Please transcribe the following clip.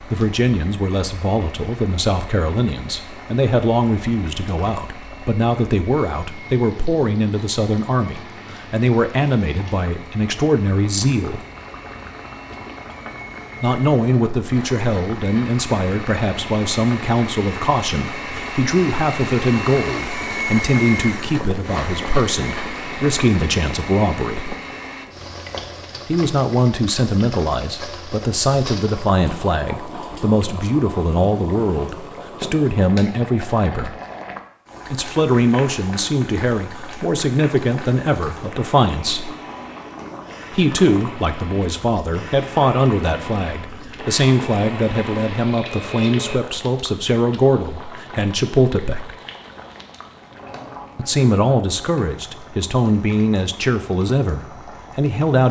The Virginians were less volatile than the South Carolinians, and they had long refused to go out. But now that they were out, they were pouring into the Southern army, and they were animated by an extraordinary zeal. Not knowing what the future held, and inspired perhaps by some counsel of caution, he drew half of it in gold, intending to keep it about his person, risking the chance of robbery. He was not one to sentimentalize, but the sight of the defiant flag, the most beautiful in all the world, stirred him in every fiber. Its fluttering motions seemed to Harry more significant than ever of defiance. He, too, like the boy's father, had fought under that flag, the same flag that had led him up the flame-swept slopes of Cerro Gordo and Chapultepec. He did not seem at all discouraged, his tone being as cheerful as ever, and he held out